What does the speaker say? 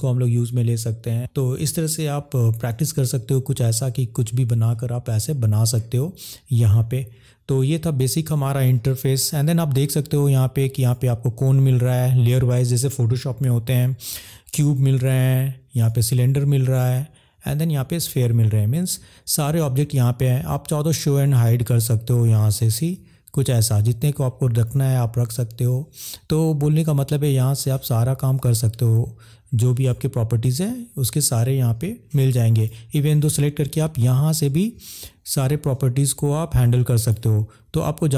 को हम लोग यूज़ में ले सकते हैं। तो इस तरह से आप प्रैक्टिस कर सकते हो कुछ ऐसा कि कुछ भी बनाकर आप ऐसे बना सकते हो यहाँ पे। तो ये था बेसिक हमारा इंटरफेस। एंड देन आप देख सकते हो यहाँ पे कि यहाँ पे आपको कोन मिल रहा है लेयर वाइज, जैसे फोटोशॉप में होते हैं, क्यूब मिल रहे हैं, यहाँ पे सिलेंडर मिल रहा है, एंड देन यहाँ पे स्फेयर मिल रहे हैं। मीन्स सारे ऑब्जेक्ट यहाँ पे हैं। आप चाहो तो शो एंड हाइड कर सकते हो यहाँ से, सी कुछ ऐसा जितने को आपको रखना है आप रख सकते हो। तो बोलने का मतलब है यहाँ से आप सारा काम कर सकते हो, जो भी आपके प्रॉपर्टीज़ हैं उसके सारे यहाँ पे मिल जाएंगे। इवन दो सेलेक्ट करके आप यहाँ से भी सारे प्रॉपर्टीज़ को आप हैंडल कर सकते हो। तो आपको